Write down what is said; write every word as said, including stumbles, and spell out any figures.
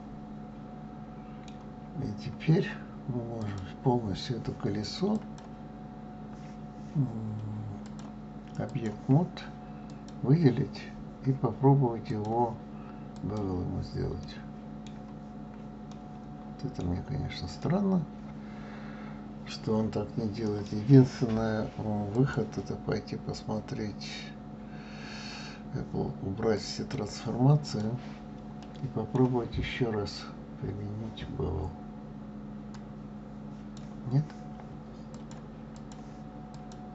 И теперь мы можем полностью это колесо, объект мод, выделить и попробовать его бевел ему сделать. Вот это мне, конечно, странно, что он так не делает. Единственный выход — это пойти посмотреть, Apple, убрать все трансформации и попробовать еще раз применить bevel. Нет?